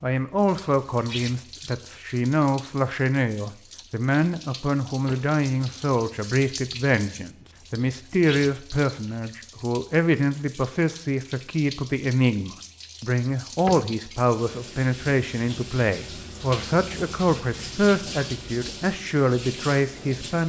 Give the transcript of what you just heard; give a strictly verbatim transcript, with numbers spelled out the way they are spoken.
I am also convinced that she knows Lacheneur, the man upon whom the dying soldier breathed vengeance, the mysterious personage who evidently possesses the key to the enigma. Bring all his powers of penetration into play, for such a culprit's first attitude as surely betrays his